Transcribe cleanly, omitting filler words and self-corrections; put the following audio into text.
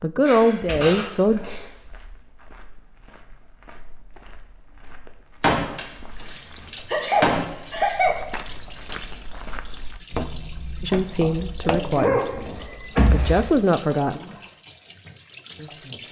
The good old days, so... seemed to require. But Jeff was not forgotten.